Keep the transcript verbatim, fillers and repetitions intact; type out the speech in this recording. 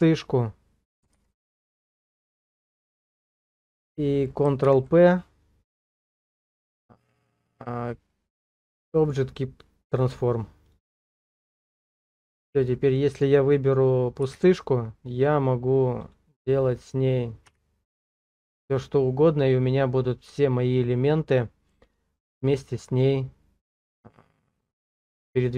тишку і контрол-П. Object Keep Transform. Все, теперь если я выберу пустышку, я могу делать с ней все что угодно, и у меня будут все мои элементы вместе с ней передвигаться.